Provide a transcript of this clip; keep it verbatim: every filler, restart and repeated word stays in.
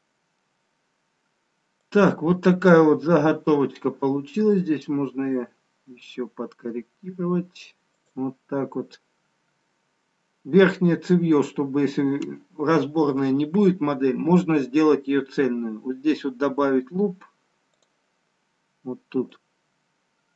Так, вот такая вот заготовочка получилась. Здесь можно ее еще подкорректировать. Вот так вот. Верхнее цевье, чтобы если разборная не будет модель, можно сделать ее цельную. Вот здесь вот добавить луп. Вот тут